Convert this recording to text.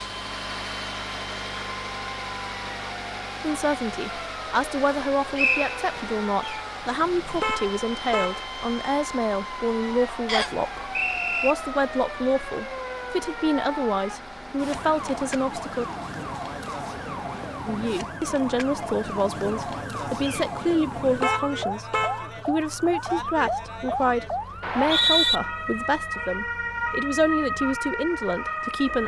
Uncertainty as to whether her offer would be accepted or not. The Hamley property was entailed on an heirs male born in lawful wedlock. Was the wedlock lawful? If it had been otherwise, he would have felt it as an obstacle. And this ungenerous thought of Osborne's had been set clearly before his conscience. He would have smote his breast and cried, "Mea culpa," with the best of them. It was only that he was too indolent to keep an